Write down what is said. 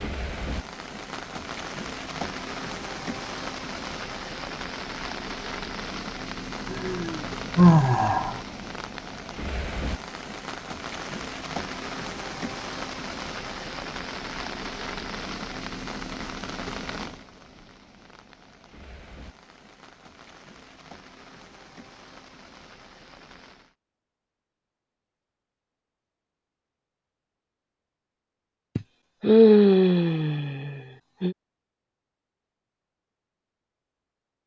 (no speech)